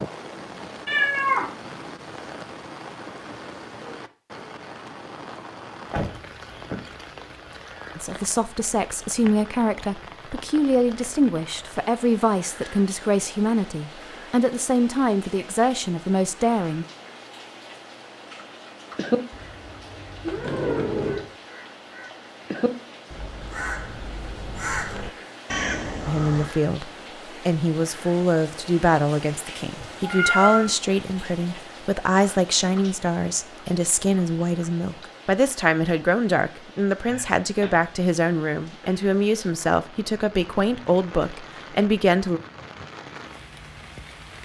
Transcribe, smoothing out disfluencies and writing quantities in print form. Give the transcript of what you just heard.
Of the softer sex assuming a character peculiarly distinguished for every vice that can disgrace humanity, and at the same time for the exertion of the most daring. Him in the field, and he was full loath to do battle against the king. He grew tall and straight and pretty, with eyes like shining stars, and a skin as white as milk. By this time it had grown dark, and the prince had to go back to his own room, and to amuse himself he took up a quaint old book, and began to